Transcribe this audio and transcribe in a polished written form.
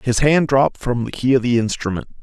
His hand dropped from the key of the instrument.